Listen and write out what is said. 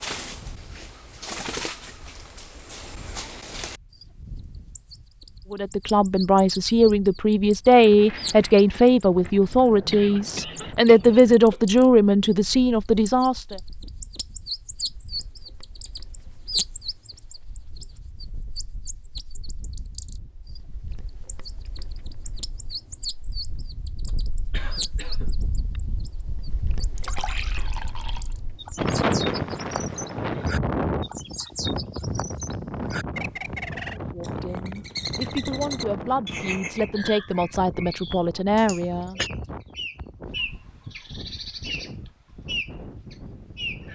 That the club and Bryce's hearing the previous day had gained favour with the authorities, and that the visit of the jurymen to the scene of the disaster walked in. If people want to have blood feuds, let them take them outside the metropolitan area.